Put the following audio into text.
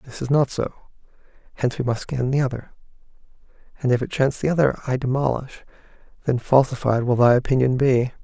This is not so. Hence we must scan the other. And if it chance the other I demolish, then falsified will thy opinion be.